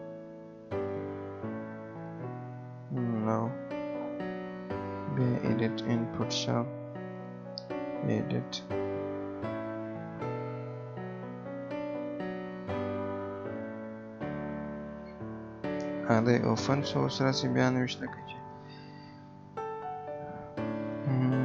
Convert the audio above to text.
Now be edit input shell, edit, هذا open source راسي بيان وش لك